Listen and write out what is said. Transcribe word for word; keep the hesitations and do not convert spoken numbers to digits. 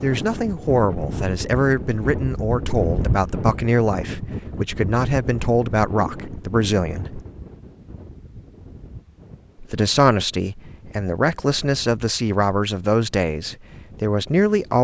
There's nothing horrible that has ever been written or told about the Buccaneer life which could not have been told about Rock, the Brazilian. The dishonesty and the recklessness of the sea robbers of those days, there was nearly always